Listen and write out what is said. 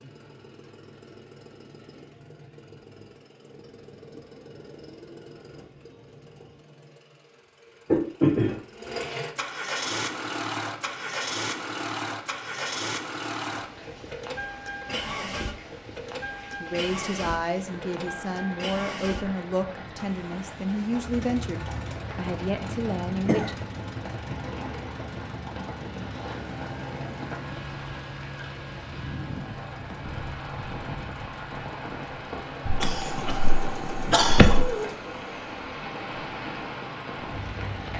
He raised his eyes and gave his son more open a look of tenderness than he usually ventured. I had yet to learn in which...